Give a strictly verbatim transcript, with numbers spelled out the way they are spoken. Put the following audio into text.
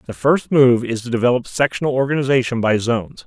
The first move is to develop sectional organization by zones.